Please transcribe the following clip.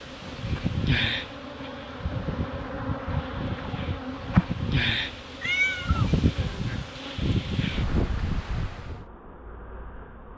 (no speech)